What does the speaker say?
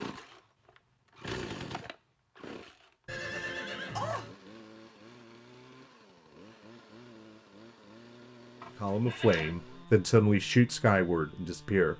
Column of flame, then suddenly shoot skyward and disappear.